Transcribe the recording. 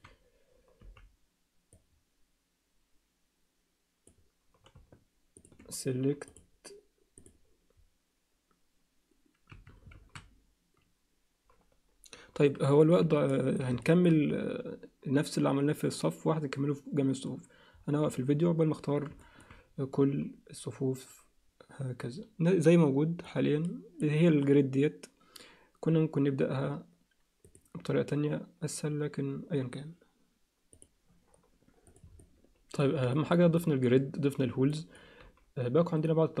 select طيب هو الوقت هنكمل نفس اللي عملناه في الصف واحد نكمله في جميع الصفوف. انا واقف الفيديو قبل ما اختار كل الصفوف هكذا زي موجود حاليا. هي الجريد ديت كنا ممكن نبدأها بطريقة تانية اسهل لكن ايا كان. طيب اهم حاجة ضفنا الجريد ضفنا الهولز، باقي عندنا بعض